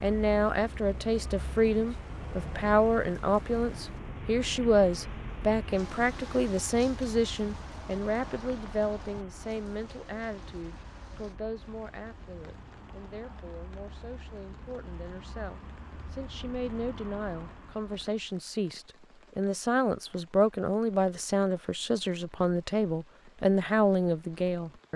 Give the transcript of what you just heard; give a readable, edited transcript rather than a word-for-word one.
And now, after a taste of freedom, of power and opulence, here she was, back in practically the same position and rapidly developing the same mental attitude toward those more affluent and therefore more socially important than herself. Since she made no denial, conversation ceased, and the silence was broken only by the sound of her scissors upon the table and the howling of the gale.